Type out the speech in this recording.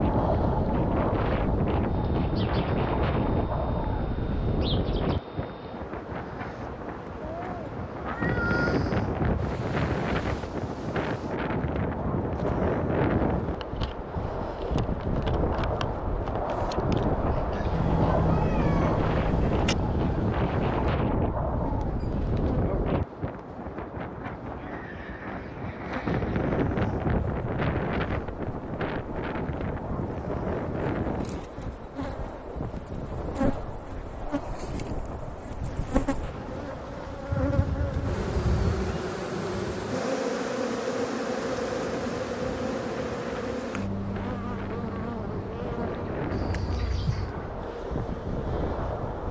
(no speech)